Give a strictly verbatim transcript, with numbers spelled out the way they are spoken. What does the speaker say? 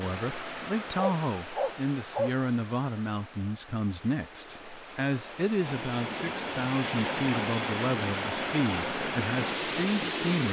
However, Lake Tahoe in the Sierra Nevada mountains comes next, as it is about six thousand feet above the level of the sea and has three steamers